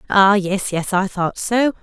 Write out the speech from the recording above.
Ah, yes, I thought so.